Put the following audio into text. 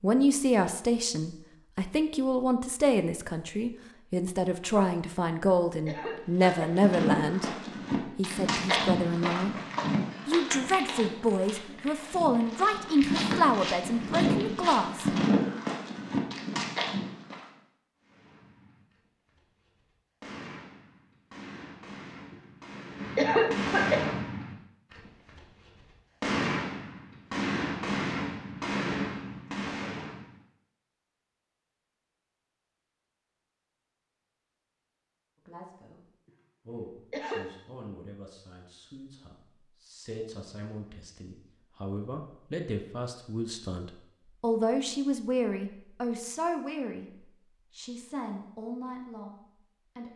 When you see our station, I think you will want to stay in this country instead of trying to find gold in Never Never Land, he said to his brother-in-law. You dreadful boys who have fallen right into the flower beds and broken the glass. Glasgow. Oh, she's on whatever side suits her, said Sir Simon testily. However, let the first will stand. Although she was weary, oh so weary, she sang all night long.